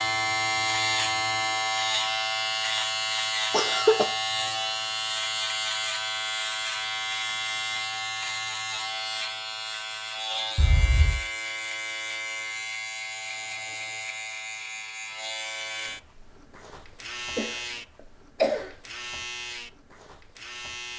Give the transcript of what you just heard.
(no speech)